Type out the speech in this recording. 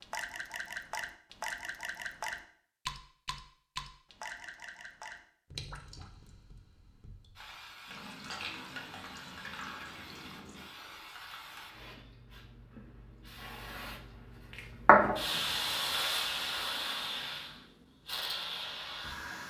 (no speech)